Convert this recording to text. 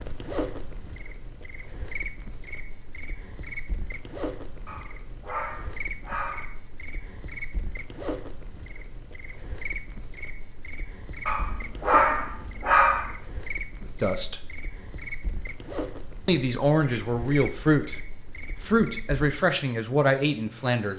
Dust. These oranges were real fruit. Fruit as refreshing as what I ate in Flanders.